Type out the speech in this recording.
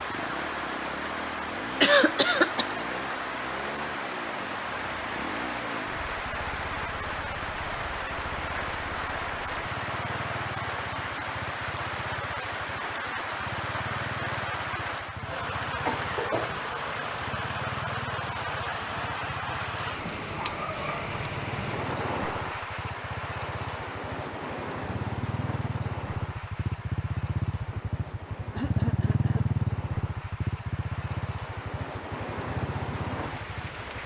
(no speech)